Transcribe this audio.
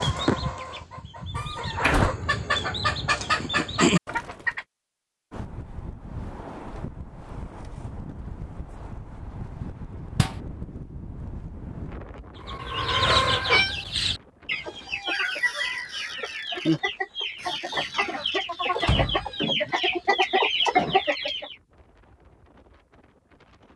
(no speech)